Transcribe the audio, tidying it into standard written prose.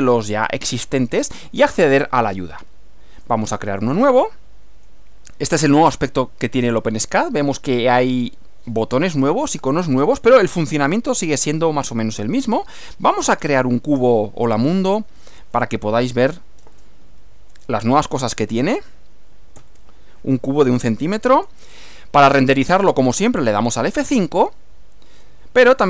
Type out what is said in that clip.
los ya existentes y acceder a la ayuda. Vamos a crear uno nuevo. Este es el nuevo aspecto que tiene el OpenSCAD. Vemos que hay botones nuevos, iconos nuevos, pero el funcionamiento sigue siendo más o menos el mismo. Vamos a crear un cubo Hola Mundo para que podáis ver las nuevas cosas que tiene. Un cubo de 1 centímetro. Para renderizarlo, como siempre, le damos al F5, pero también